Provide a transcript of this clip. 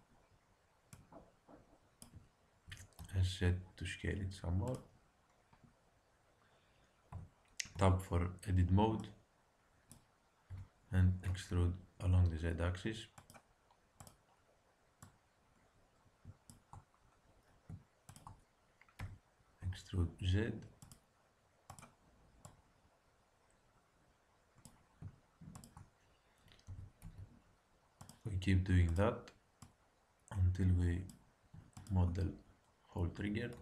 set to scale it some more. Tab for edit mode and extrude along the z-axis. Extrude Z. We keep doing that until we model whole trigger.